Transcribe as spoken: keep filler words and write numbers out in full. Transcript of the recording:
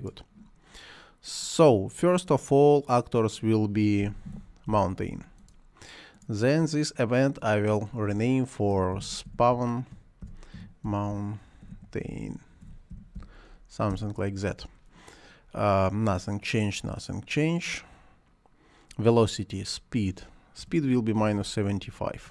Good. So first of all, actors will be mountain. Then this event I will rename for spawn mountain, something like that. Uh, nothing change, nothing change. Velocity, speed. Speed will be minus seventy-five.